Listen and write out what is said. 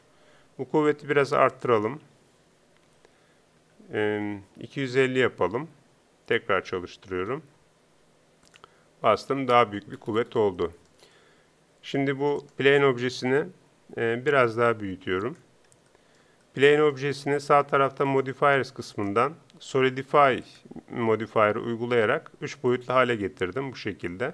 Bu kuvveti biraz arttıralım. 250 yapalım. Tekrar çalıştırıyorum. Bastım, daha büyük bir kuvvet oldu. Şimdi bu plane objesini biraz daha büyütüyorum. Plane objesini sağ tarafta modifiers kısmından Solidify modifier'ı uygulayarak 3 boyutlu hale getirdim bu şekilde.